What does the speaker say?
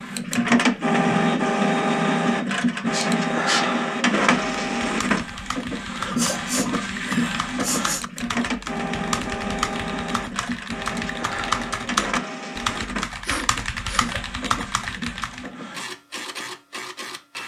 (no speech)